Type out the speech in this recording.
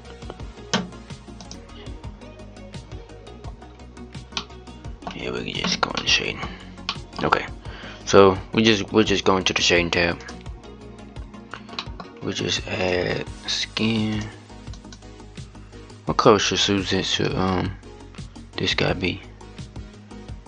Yeah, we can just go in the shade. Okay, so we're just going to the shading tab. We just add skin. What color should Susan this guy be?